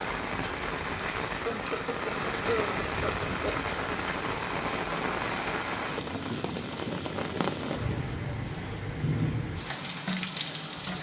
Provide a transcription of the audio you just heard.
(no speech)